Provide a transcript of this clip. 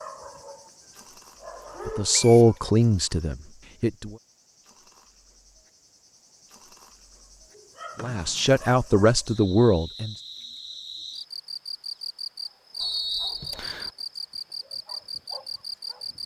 The soul clings to them. Last, shut out the rest of the world and